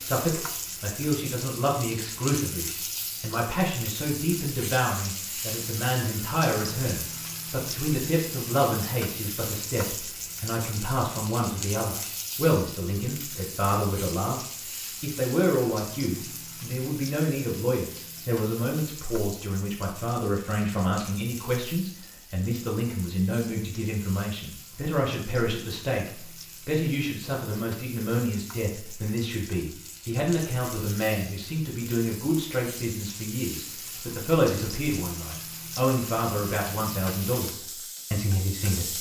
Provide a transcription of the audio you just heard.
suffered, I feel she does not love me exclusively, and my passion is so deep and devouring that it demands entire return. But between the depths of love and hate is but a step, and I can pass from one to the other. Well, Mr. Lincoln, said father with a laugh, if they were all like you, there would be no need of lawyers. There was a moment's pause during which my father refrained from asking any questions, and Mr. Lincoln was in no mood to give information. Better I should perish at the stake. Better you should suffer the most ignominious death than this should be. He had an account of a man who seemed to be doing a good straight business for years, but the fellow disappeared one night, owing father about $1,000. Glancing at his fingers,